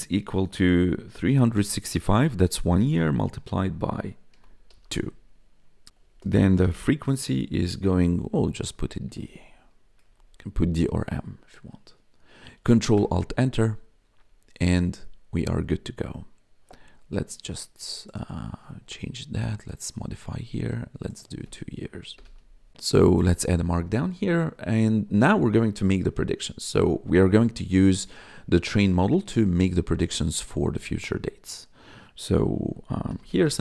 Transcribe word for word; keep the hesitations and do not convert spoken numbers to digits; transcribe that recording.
equal to three hundred sixty-five. That's one year multiplied by two. Then the frequency is going, we'll just put it D. You can put D or M if you want. Control Alt Enter, and we are good to go. Let's just uh, change that. Let's modify here. Let's do two years. So let's add a markdown here. And now we're going to make the predictions. So we are going to use the train model to make the predictions for the future dates. So um, here's